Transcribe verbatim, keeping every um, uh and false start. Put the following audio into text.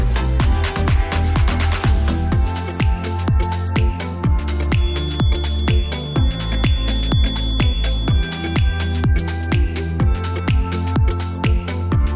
(no speech)